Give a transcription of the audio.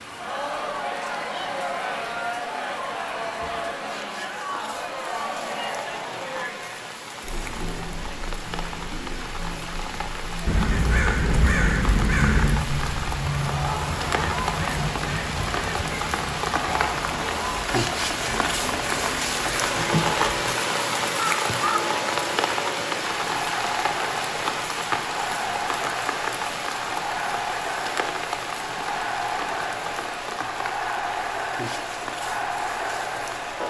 (no speech)